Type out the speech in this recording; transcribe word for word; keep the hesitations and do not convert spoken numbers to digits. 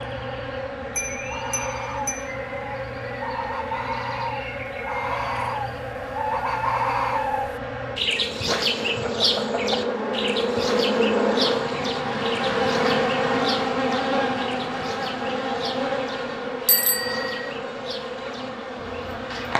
(no speech)